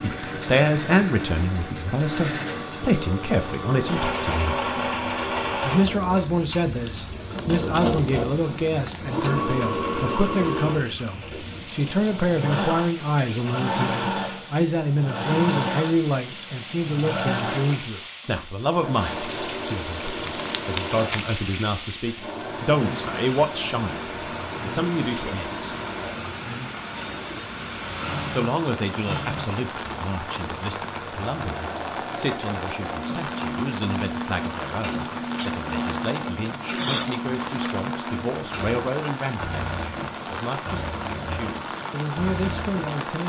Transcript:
Stairs, and returning with the banister, placed him carefully on it and tucked him in. As Mr. Osborne said this, Miss Osborne gave a little gasp and turned pale, but quickly recovered herself. She turned a pair of inquiring eyes on the lieutenant, eyes that emitted flames of angry light and seemed to look him through and through. "Now, for the love of Mike," he advised, as his guardsman opened his mouth to speak, "don't say what's shy. It's something you do to eggs. So long as they do not absolutely march into Bristol like Columbia, sit on the Washington statues and invent a flag of their own, they can legislate, lynch, hunt Negroes through swamps, divorce, railroad, and rampage, as much as they can choose." It was near this point that Lieutenant